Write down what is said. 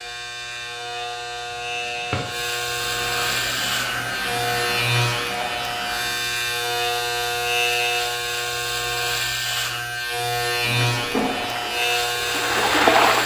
(no speech)